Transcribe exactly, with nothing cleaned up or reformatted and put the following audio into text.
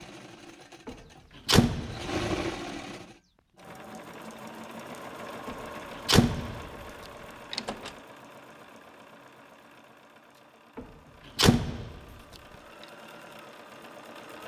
(no speech)